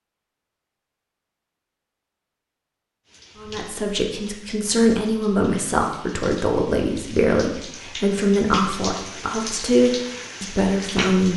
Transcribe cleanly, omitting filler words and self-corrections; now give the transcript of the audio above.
On that subject can concern anyone but myself, retorted the old lady severely, and from an awful altitude, it's better found